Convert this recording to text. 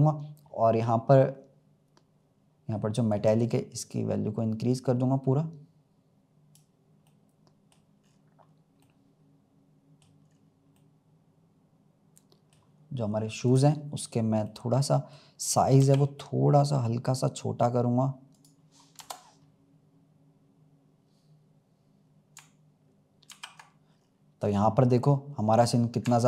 और यहाँ पर जो मेटेलिक है इसकी वैल्यू को इंक्रीज कर दूंगा पूरा। जो हमारे शूज़ हैं उसके मैं थोड़ा सा साइज़ है वो थोड़ा सा हल्का सा छोटा करूँगा। तो यहाँ पर देखो हमारा सीन कितना